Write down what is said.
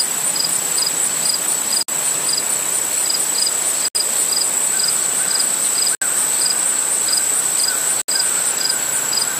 (no speech)